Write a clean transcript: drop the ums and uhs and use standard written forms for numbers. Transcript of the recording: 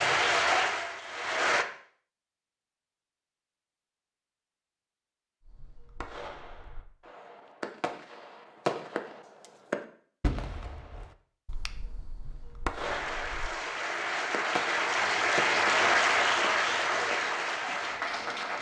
(no speech)